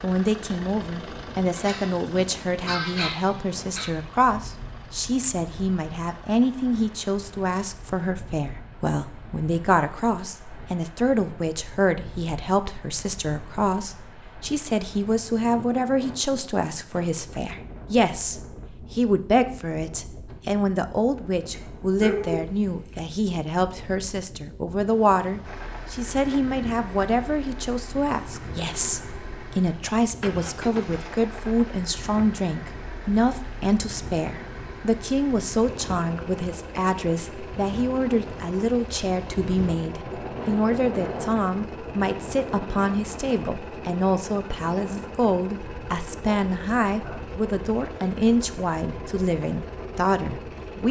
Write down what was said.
When they came over, and the second old witch heard how he had helped her sister across, she said he might have anything he chose to ask for her fare. Well, when they got across, and the third old witch heard he had helped her sister across, she said he was to have whatever he chose to ask for his fare. Yes, he would beg for it. And when the old witch who lived there knew that he had helped her sister over the water, she said he might have whatever he chose to ask. Yes, in a trice it was covered with good food and strong drink, enough and to spare. The king was so charmed with his address that he ordered a little chair to be made, in order that Tom might sit upon his table, and also a palace of gold, a span high, with a door an inch wide, to live in. "Daughter,